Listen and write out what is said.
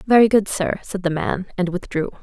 "Very good, sir," said the man, and withdrew.